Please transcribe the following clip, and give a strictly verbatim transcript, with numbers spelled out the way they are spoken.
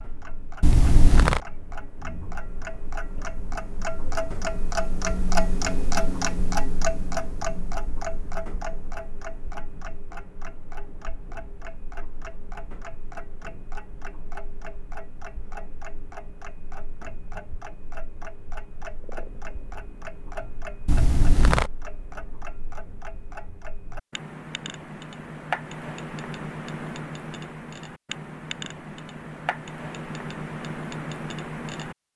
(no speech)